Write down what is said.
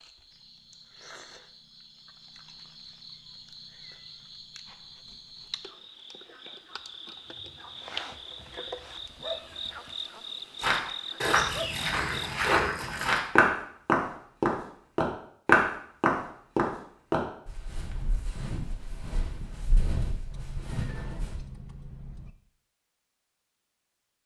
(no speech)